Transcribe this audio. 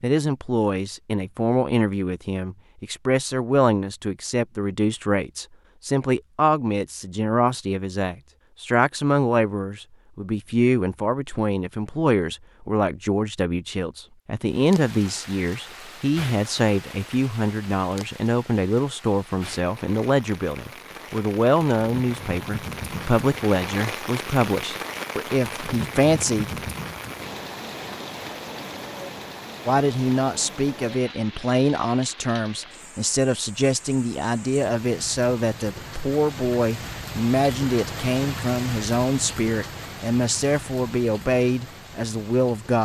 that his employees, in a formal interview with him, expressed their willingness to accept the reduced rates simply augments the generosity of his act. Strikes among laborers would be few and far between if employers were like George W. Childs. At the end of these years, he had saved a few $100s and opened a little store for himself in the Ledger Building, where the well-known newspaper, the Public Ledger, was published. If he fancied, why did he not speak of it in plain, honest terms, instead of suggesting the idea of it so that the poor boy imagined it came from his own spirit and must therefore be obeyed as the will of God?